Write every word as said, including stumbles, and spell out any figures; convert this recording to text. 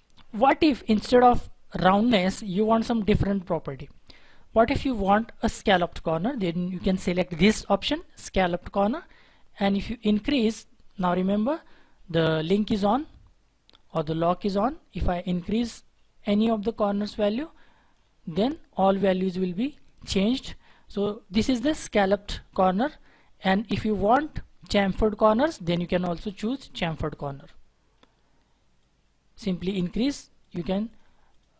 What if instead of roundness you want some different property? What if you want a scalloped corner? Then you can select this option, scalloped corner, and if you increase, now remember the link is on or the lock is on. If I increase any of the corners value, then all values will be changed. So this is the scalloped corner, and if you want chamfered corners, then you can also choose chamfered corner. Simply increase, you can